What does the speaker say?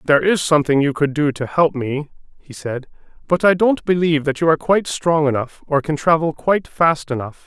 "There is something you could do to help me," he said, "but I don't believe that you are quite strong enough or can travel quite fast enough."